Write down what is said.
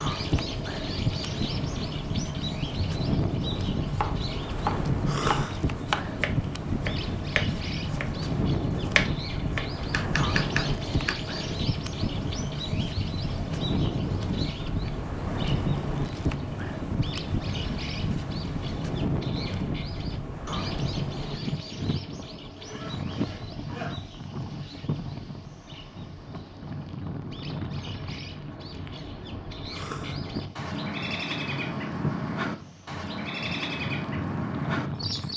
(no speech)